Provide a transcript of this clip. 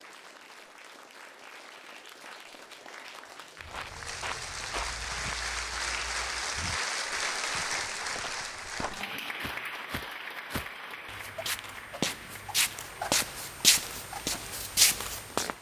(no speech)